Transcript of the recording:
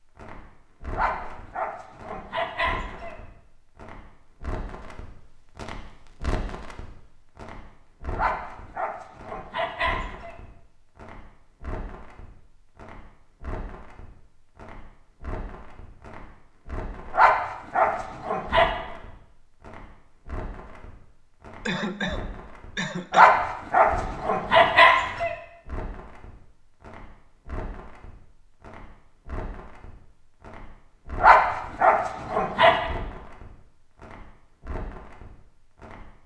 (no speech)